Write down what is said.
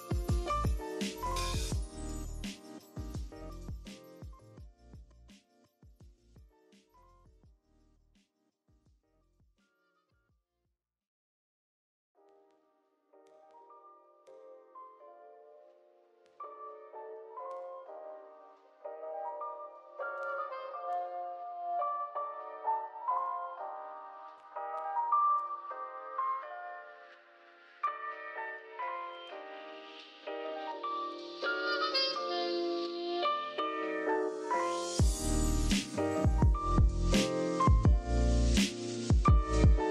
(no speech)